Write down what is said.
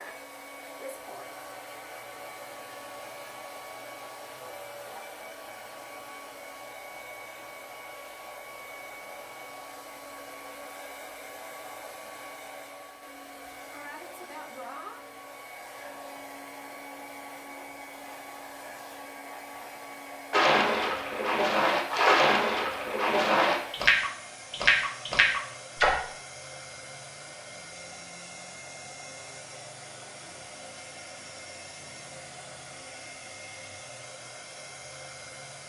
this point. Alright, it's about dry.